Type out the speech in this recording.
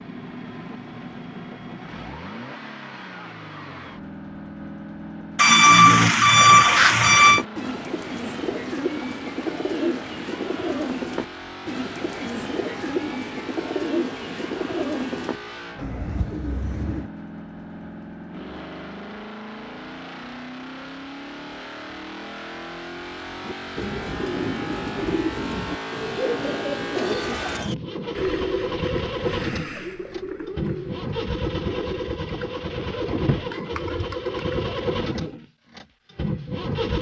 (no speech)